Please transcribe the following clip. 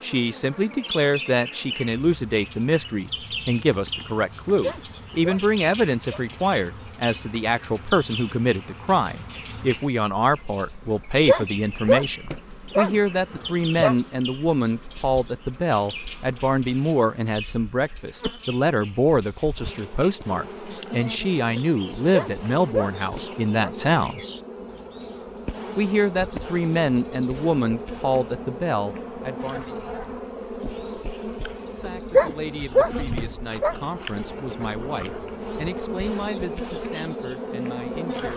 She simply declares that she can elucidate the mystery and give us the correct clue, even bring evidence if required as to the actual person who committed the crime, if we on our part will pay for the information. We hear that the 3 men and the woman called at the bell at Barnby Moor and had some breakfast. The letter bore the Colchester postmark, and she, I knew, lived at Melbourne House in that town. We hear that the 3 men and the woman called at the bell at Barnby Moor. The fact that the lady of the previous night's conference was my wife, and explained my visit to Stamford and my inquiry.